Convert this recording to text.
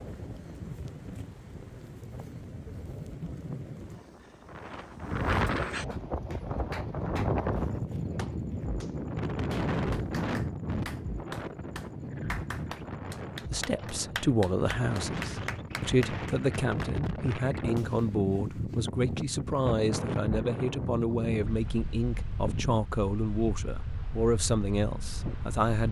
The steps to one of the houses noted that the captain, who had ink on board, was greatly surprised that I never hit upon a way of making ink of charcoal and water, or of something else, as I had